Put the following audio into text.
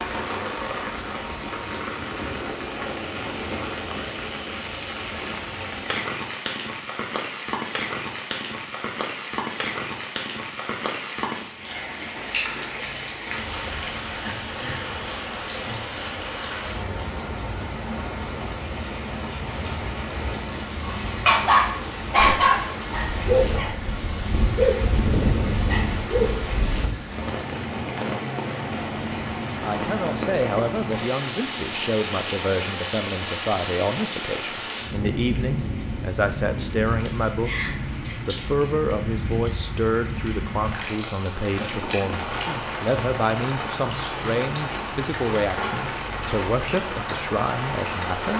I cannot say, however, that young Vincey showed much aversion to feminine society on this occasion. In the evening, as I sat staring at my book, the fervor of his voice stirred through the quantities on the page before me, led her by means of some strange physical reaction to worship at the shrine of matter.